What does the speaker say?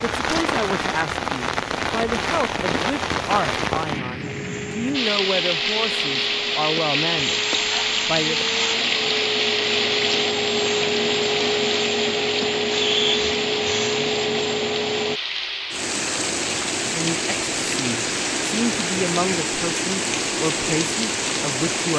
But suppose I were to ask you, by the help of which art, Ion, do you know whether horses are well managed? By this... Any ecstasy seem to be among the persons or places of which you are